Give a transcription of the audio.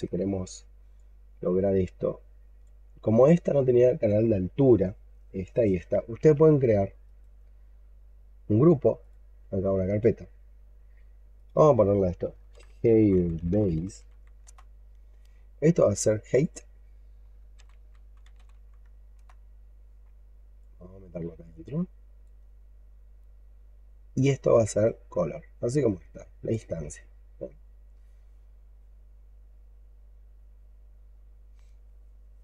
si queremos lograr esto. Como esta no tenía canal de altura, esta y esta, ustedes pueden crear un grupo, acá una carpeta. Vamos a ponerle esto, Airbase. Esto va a ser hate. Vamos a meterlo acá dentro. Y esto va a ser color, así como está, la instancia.